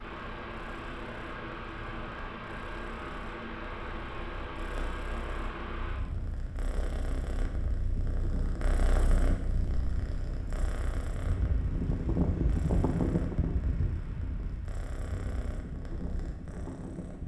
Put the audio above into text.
(no speech)